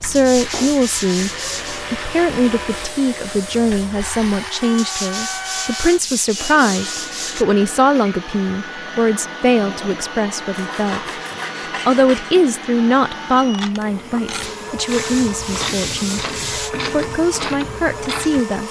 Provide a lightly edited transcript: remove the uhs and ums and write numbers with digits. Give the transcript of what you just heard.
Sir, you will see. Apparently the fatigue of the journey has somewhat changed her. The prince was surprised, but when he saw Lan Geping, words failed to express what he felt. Although it is through not following my advice that you will ease misfortune, for it goes to my heart to see you thus.